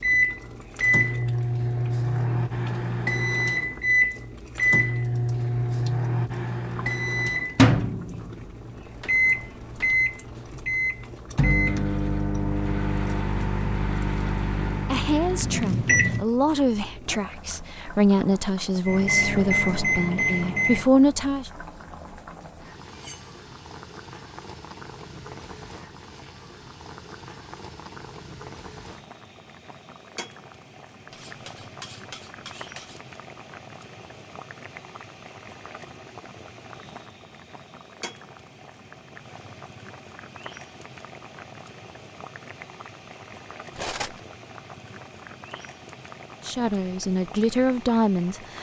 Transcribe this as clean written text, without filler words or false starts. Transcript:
A hair's track, a lot of tracks, rang out Natasha's voice through the frost-bound air. Before Natasha... shadows and a glitter of diamonds